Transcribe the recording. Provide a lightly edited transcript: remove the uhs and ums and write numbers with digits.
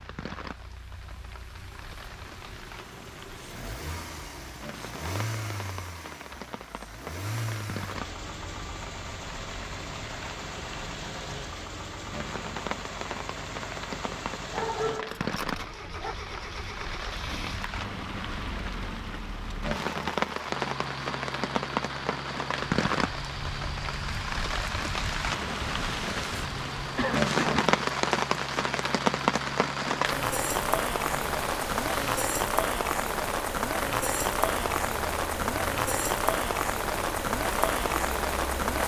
(no speech)